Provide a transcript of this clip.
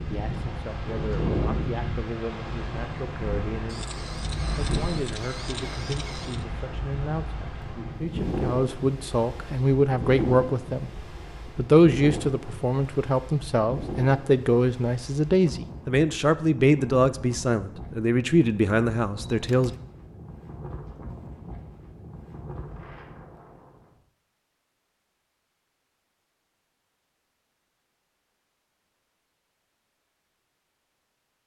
Yes, except whether it will not be activated with his natural purity and but why did her through the contingencies of such an announcement? Each of the cows would sulk, and we would have great work with them. But those used to the performance would help themselves, and up they'd go as nice as a daisy. The man sharply bade the dogs be silent, and they retreated behind the house, their tails...